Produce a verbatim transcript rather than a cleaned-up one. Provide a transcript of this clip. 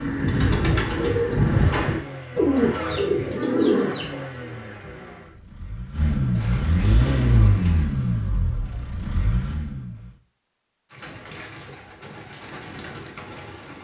(no speech)